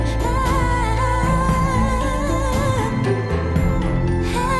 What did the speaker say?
(no speech)